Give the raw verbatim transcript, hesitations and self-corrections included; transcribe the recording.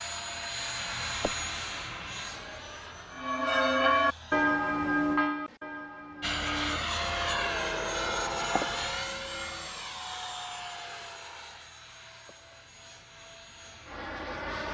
(no speech)